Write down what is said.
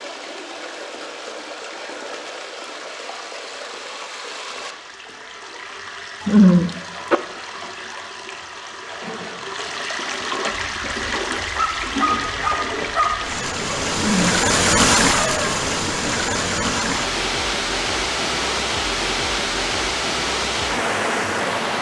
(no speech)